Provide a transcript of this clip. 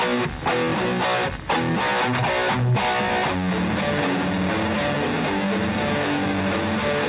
(no speech)